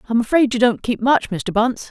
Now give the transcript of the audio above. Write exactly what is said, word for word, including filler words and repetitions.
I'm afraid you don't keep much, Mister Bunce.